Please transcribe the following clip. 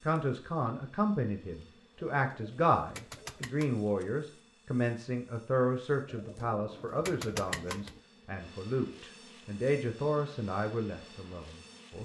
Chandos Khan accompanied him to act as guide. The green warriors commencing a thorough search of the palace for other Zidongans and for loot, and Dejah Thoris and I were left alone.